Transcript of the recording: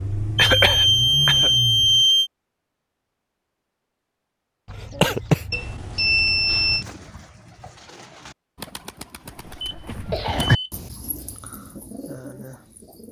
(no speech)